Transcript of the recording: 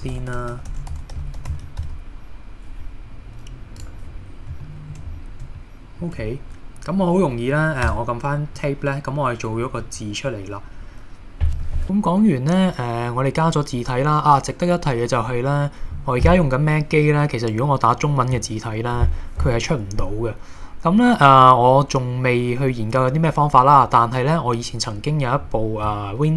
Cena. OK， 咁我好容易啦。我撳翻 tape 咧，咁我係做咗個字出嚟啦。咁講完咧，我哋加咗字體啦。值得一提嘅就係咧，我而家用緊 Mac 機咧，其實如果我打中文嘅字體咧，佢係出唔到嘅。咁咧我仲未去研究有啲咩方法啦。但係咧，我以前曾經有一部Windows